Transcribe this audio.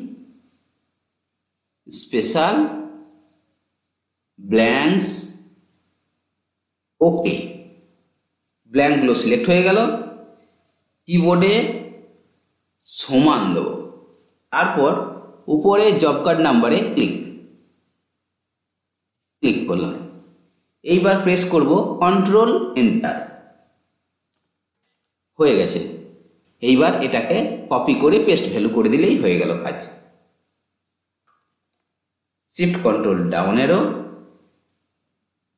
special blanks ওকে ব্ল্যাঙ্কগুলো select হয়ে গেল কিবোর্ডে সমান দেব তারপর উপরে জব কার্ড নাম্বারে ক্লিক করলাম এইবার প্রেস করব কন্ট্রোল এন্টার হয়ে গেছে এইবার এটাকে কপি করে পেস্ট ভ্যালু করে দিলেই হয়ে গেল কাজ শিফট কন্ট্রোল ডাউন অ্যারো